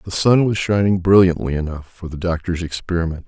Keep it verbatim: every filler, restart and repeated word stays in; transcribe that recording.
The sun was shining brilliantly enough for the doctor's experiment,